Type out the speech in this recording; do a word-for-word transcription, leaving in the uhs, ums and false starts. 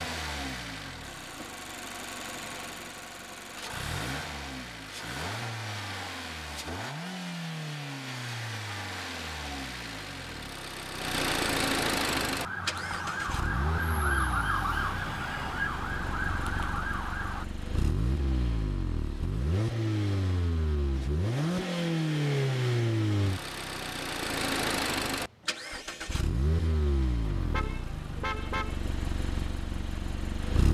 (no speech)